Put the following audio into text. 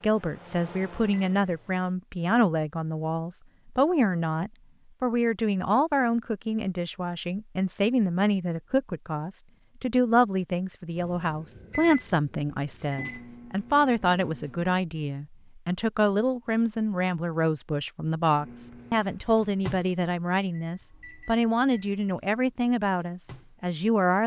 Gilbert says we are putting another brown piano leg on the walls, but we are not, for we are doing all of our own cooking and dishwashing, and saving the money that a cook would cost, to do lovely things for the yellow house. "Plant something," I said, and Father thought it was a good idea, and took a little crimson rambler rose bush from the box. I haven't told anybody that I'm writing this, but I wanted you to know everything about us, as you are our